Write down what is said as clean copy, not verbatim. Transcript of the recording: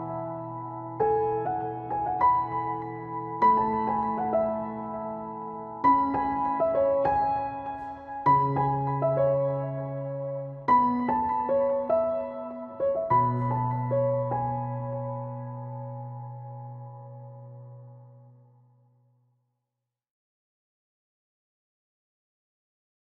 (no speech)